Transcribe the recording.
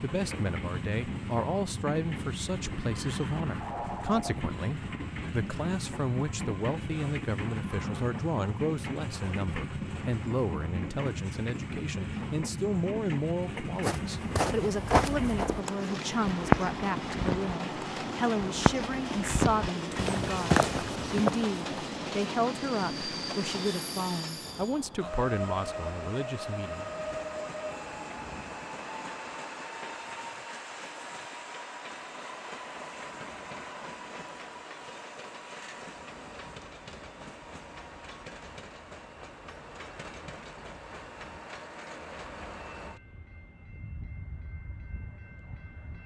The best men of our day are all striving for such places of honor. Consequently, the class from which the wealthy and the government officials are drawn grows less in number, and lower in intelligence and education, and still more in moral qualities. But it was a couple of minutes before her chum was brought back to her room. Helen was shivering and sobbing between the guards. Indeed, they held her up, or she would have fallen. I once took part in Moscow in a religious meeting.